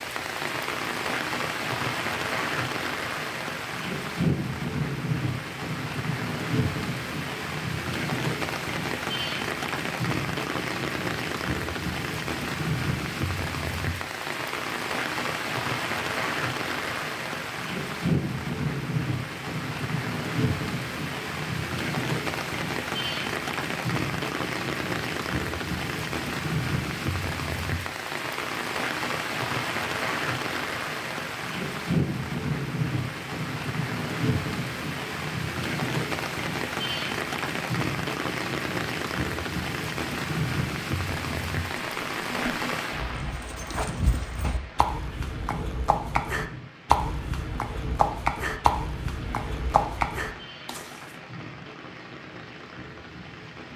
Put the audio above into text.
(no speech)